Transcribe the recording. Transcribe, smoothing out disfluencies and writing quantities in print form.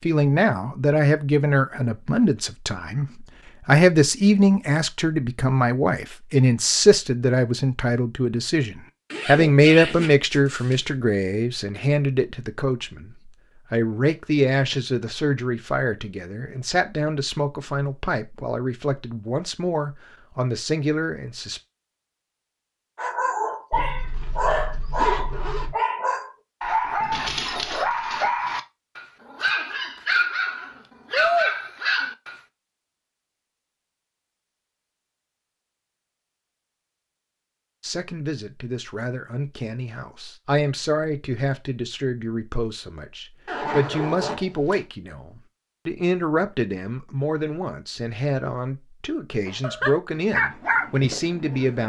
feeling now that I have given her an abundance of time, I have this evening asked her to become my wife and insisted that I was entitled to a decision. Having made up a mixture for Mr. Graves and handed it to the coachman, I raked the ashes of the surgery fire together and sat down to smoke a final pipe while I reflected once more on the singular and second visit to this rather uncanny house. I am sorry to have to disturb your repose so much, but you must keep awake, you know. I interrupted him more than once and had on 2 occasions broken in when he seemed to be about